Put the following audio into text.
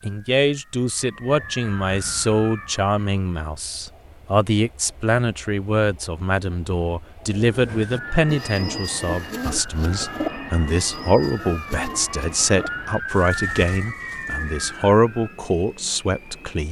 Engage to sit watching my so charming mouse, are the explanatory words of Madame Dor, delivered with a penitential sob. Customers, and this horrible bedstead set upright again, and this horrible court swept clean.